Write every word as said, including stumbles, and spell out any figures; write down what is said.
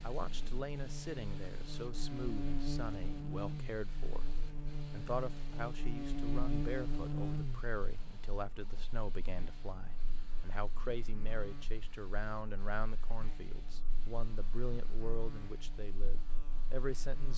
I watched Lena sitting there, so smooth and sunny and well cared for, and thought of how she used to run barefoot over the prairie until after the snow began to fly, and how Crazy Mary chased her round and round the cornfields, won the brilliant world in which they lived. Every sentence